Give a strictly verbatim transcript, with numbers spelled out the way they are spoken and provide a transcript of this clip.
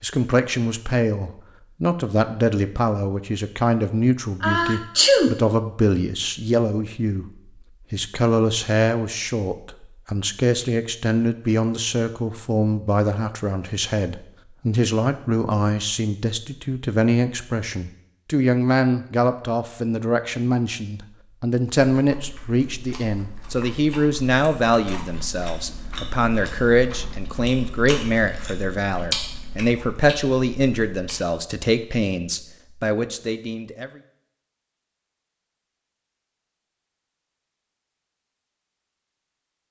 His complexion was pale, not of that deadly pallor which is a kind of neutral beauty, but of a bilious, yellow hue. His colourless hair was short, and scarcely extended beyond the circle formed by the hat round his head, and his light blue eyes seemed destitute of any expression. Two young men galloped off in the direction mentioned, and in ten minutes reached the inn. So the Hebrews now valued themselves upon their courage, and claimed great merit for their valor, and they perpetually injured themselves to take pains, by which they deemed every